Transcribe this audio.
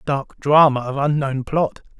dark drama of unknown plot.